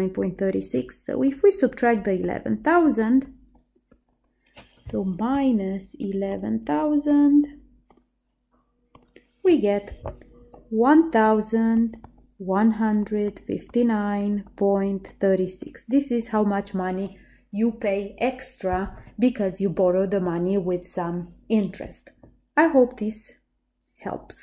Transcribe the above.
9.36. So if we subtract the 11,000, so minus 11,000, we get 1,159.36. This is how much money you pay extra because you borrow the money with some interest. I hope this helps.